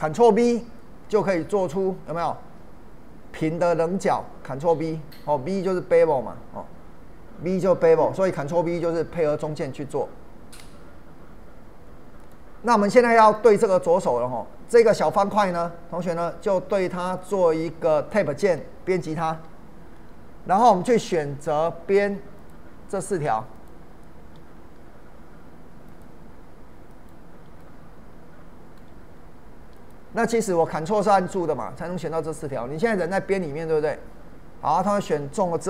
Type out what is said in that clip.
，Ctrl V 就可以做出有没有平的棱角 ？Ctrl V 哦 ，V 就是 bevel 嘛，哦 ，V 就 bevel， 所以 Ctrl V 就是配合中线去做。那我们现在要对这个左手了哈，这个小方块呢，同学呢就对它做一个 Tab 键编辑它，然后我们去选择编这4条。那其实我 Ctrl 是按住的嘛，才能选到这4条。你现在人在边里面，对不对？好，它会选中了之后。